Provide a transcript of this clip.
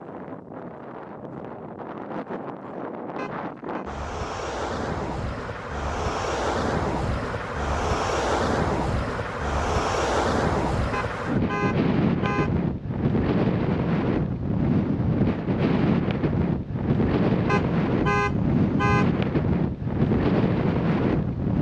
(no speech)